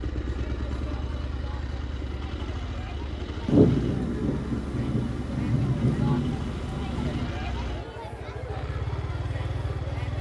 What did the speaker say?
(no speech)